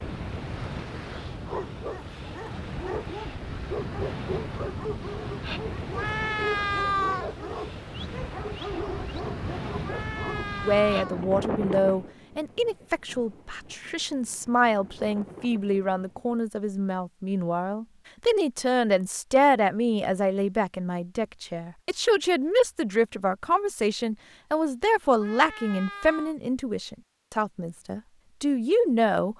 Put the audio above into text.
Way at the water below, an ineffectual patrician smile playing feebly round the corners of his mouth meanwhile. Then he turned and stared at me as I lay back in my deck chair. It showed she had missed the drift of our conversation and was therefore lacking in feminine intuition. Southminster, do you know